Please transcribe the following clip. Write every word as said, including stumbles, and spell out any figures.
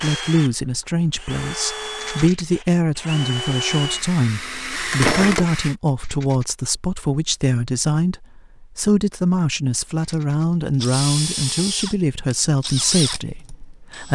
let loose in a strange place, beat the air at random for a short time, before darting off towards the spot for which they are designed, so did the Marchioness flutter round and round until she believed herself in safety.